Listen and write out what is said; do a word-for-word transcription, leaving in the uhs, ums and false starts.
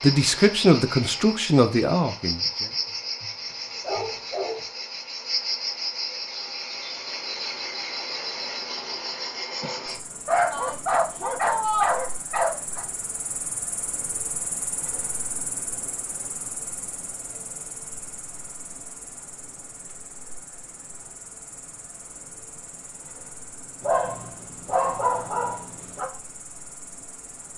the description of the construction of the ark in